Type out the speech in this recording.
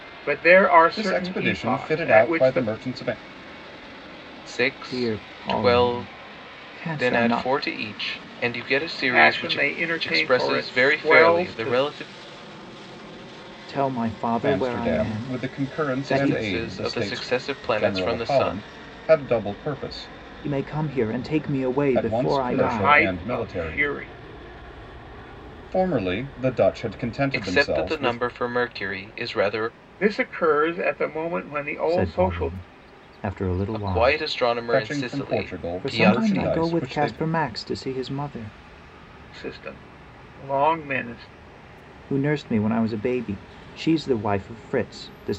But there are certain expedition fitted out by the merchants of 6, 12, then add 4 to each, and you get a series which expresses very fairly the relative. Tell my father where I am. With the concurrence and aid of the successive planets from the sun, had a double purpose. You may come here and take me away before I die. And military. Formerly, the Dutch had contented themselves. Except that the number for Mercury is rather. This occurs at the moment when the old social. After a little while, a quiet astronomer in Sicily. For some time I go with Casper Max to see his mother. System. Long menaced. Who nursed me when I was a baby. She's the wife of Fritz, the